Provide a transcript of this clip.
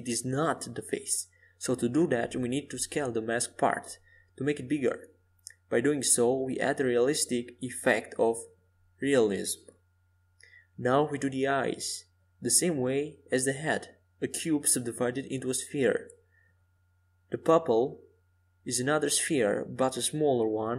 it is not the face. So to do that, we need to scale the mask part to make it bigger. By doing so, we add the realistic effect of realism. Now we do the eyes, the same way as the head, a cube subdivided into a sphere. The pupil is another sphere, but a smaller one,